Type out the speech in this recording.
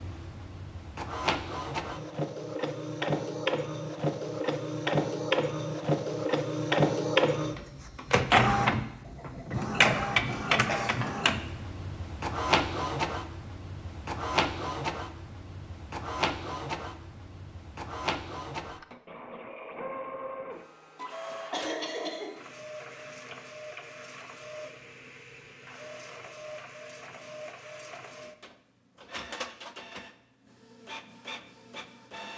(no speech)